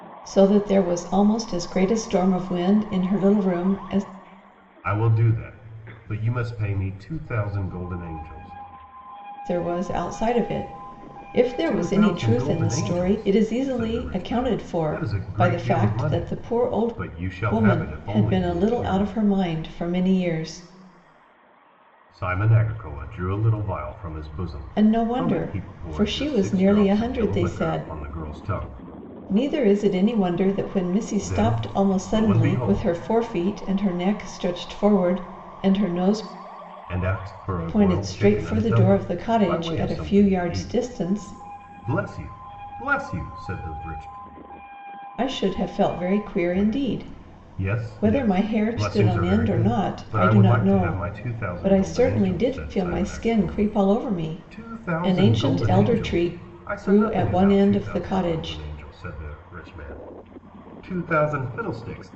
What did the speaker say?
so that there was almost as great a storm of wind in her little room as... I will do that, but you must pay me 2,000 golden angels. There was outside of it. If there was any truth in the story, it is easily accounted for by the fact that the poor old woman had been a little out of her mind for many years. Simon Agricola drew a little vial from his bosom. And no wonder, for she was nearly 100, they said. Neither is it any wonder that when Missy stopped almost suddenly, with her forefeet and her neck stretched forward, and her nose pointed straight for the door of the cottage at a few yards' distance. Bless you, said the rich. I should have felt very queer indeed. Yes. Whether my hair stood on end or not, I do not know, but I certainly did feel my skin creep all over me. An ancient elder tree grew at one end of the cottage. 2,000 fiddlesticks.